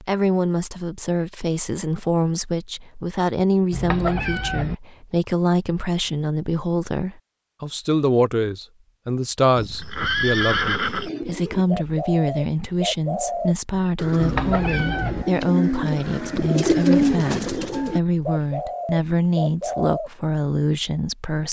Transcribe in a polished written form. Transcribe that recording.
Everyone must have observed faces and forms which, without any resembling feature, make a like impression on the beholder. How still the water is, and the stars, they are lovely. As they come to revere their intuitions and aspire to live wholly, their own piety explains every fact, every word, never needs look for illusions per